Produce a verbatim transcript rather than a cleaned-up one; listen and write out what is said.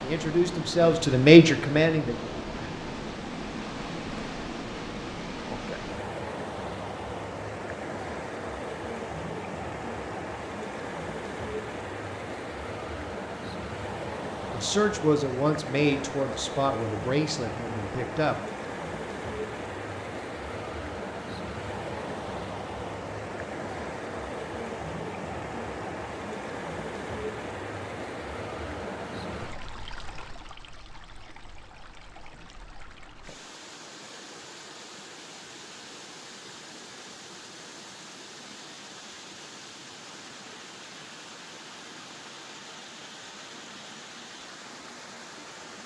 They introduced themselves to the major commanding the... The search was at once made toward the spot where the bracelet had been picked up.